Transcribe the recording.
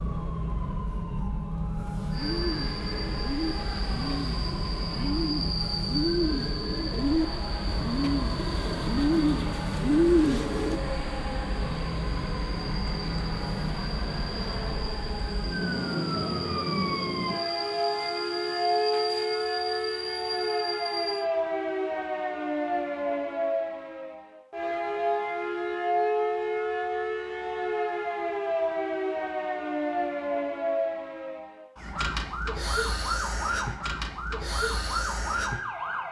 (no speech)